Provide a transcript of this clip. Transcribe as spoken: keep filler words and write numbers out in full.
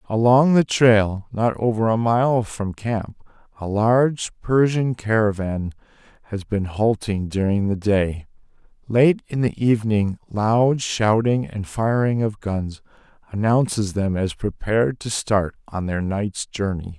Along the trail, not over a mile from camp, a large Persian caravan has been halting during the day. Late in the evening, loud shouting and firing of guns announces them as prepared to start on their night's journey.